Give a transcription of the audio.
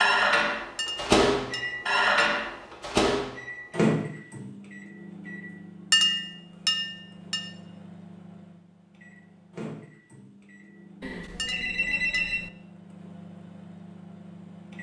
(no speech)